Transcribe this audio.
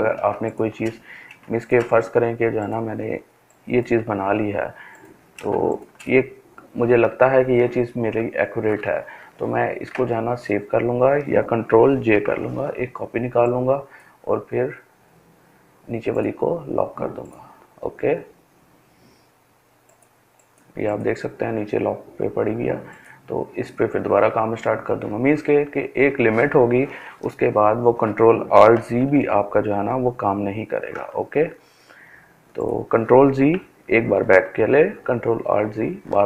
अगर आपने कोई चीज़ मीन्स के फ़र्ज़ करें कि जो है ना मैंने ये चीज़ बना ली है, तो ये मुझे लगता है कि ये चीज़ मेरी एक्यूरेट है, तो मैं इसको जो है ना सेव कर लूँगा या Ctrl+J कर लूँगा, एक कॉपी निकाल लूँगा और फिर नीचे वाली को लॉक कर दूँगा। ओके, ये आप देख सकते हैं नीचे लॉक पे पड़ी हुई है, तो इस पे फिर दोबारा काम स्टार्ट कर दूँगा। मीन्स के एक लिमिट होगी, उसके बाद वो Ctrl+Alt+Z भी आपका जो है ना वो काम नहीं करेगा। ओके, तो Ctrl+Z एक बार बैक के लिए, Ctrl+Alt+Z बार